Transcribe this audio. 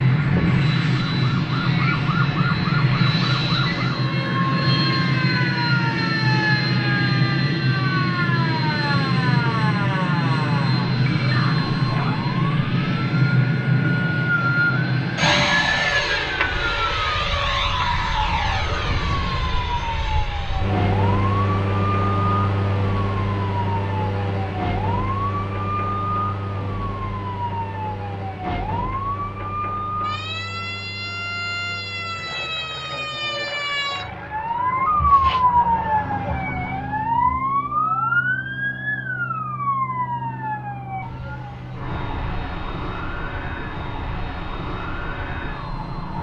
(no speech)